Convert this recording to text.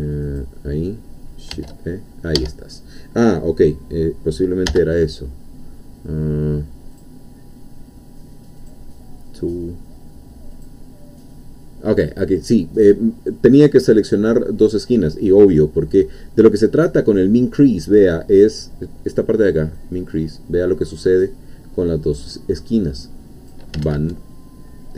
Ahí, Shift E, ahí estás. Ok, posiblemente era eso. Ok, aquí sí, tenía que seleccionar dos esquinas, y obvio, porque de lo que se trata con el min crease, vea, es esta parte de acá, min crease, vea lo que sucede con las dos esquinas, van